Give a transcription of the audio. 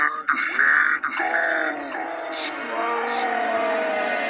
(no speech)